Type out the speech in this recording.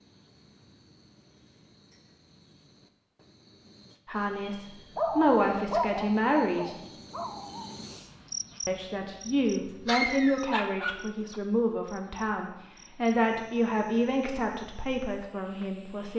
Hannes, my wife is getting married. That you lent him your carriage for his removal from town, and that you have even accepted papers from him for